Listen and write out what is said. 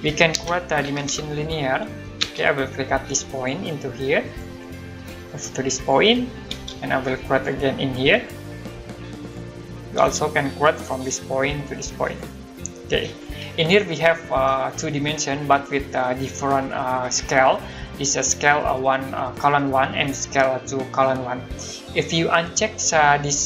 We can create a dimension linear. Okay, I will click at this point into here, to this point, and I will create again in here. You also can create from this point to this point. Okay, in here we have 2 dimensions but with different scale. This is scale 1:1 and scale 2:1. If you uncheck this